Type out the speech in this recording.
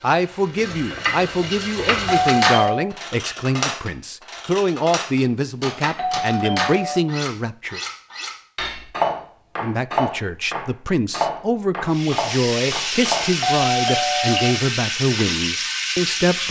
I forgive you everything, darling," exclaimed the Prince, throwing off the invisible cap and embracing her rapturous. Back from church, the Prince, overcome with joy, kissed his bride and gave her back her wings. Step